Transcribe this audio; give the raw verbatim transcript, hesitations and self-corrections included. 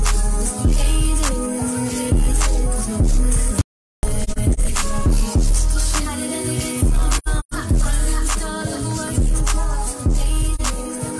(no speech)